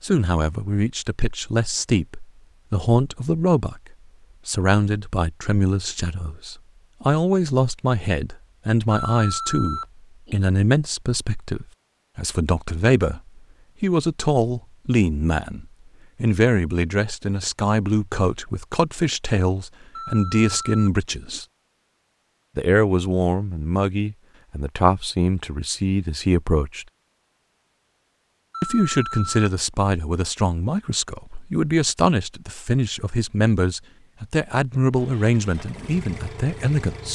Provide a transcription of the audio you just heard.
Soon, however, we reached a pitch less steep, the haunt of the roebuck, surrounded by tremulous shadows. I always lost my head, and my eyes too, in an immense perspective. As for Dr. Weber, he was a tall, lean man, invariably dressed in a sky-blue coat with codfish tails and deerskin breeches. The air was warm and muggy, and the top seemed to recede as he approached. If you should consider the spider with a strong microscope, you would be astonished at the finish of his members, at their admirable arrangement, and even at their elegance.